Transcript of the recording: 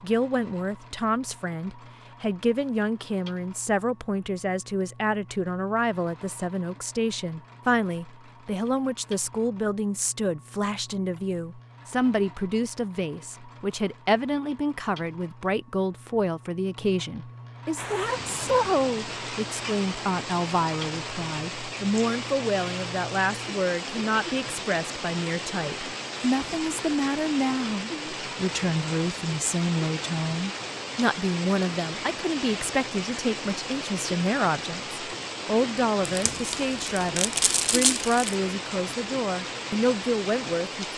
Gil Wentworth, Tom's friend, had given young Cameron several pointers as to his attitude on arrival at the Seven Oaks station. Finally, the hill on which the school building stood flashed into view. Somebody produced a vase, which had evidently been covered with bright gold foil for the occasion. "Is that so?" exclaimed Aunt Elvira with pride. The mournful wailing of that last word cannot be expressed by mere type. "Nothing is the matter now," returned Ruth in the same low tone. "Not being one of them, I couldn't be expected to take much interest in their objects." Old Dolliver, the stage driver, grinned broadly as he closed the door. "I know Gil Wentworth, who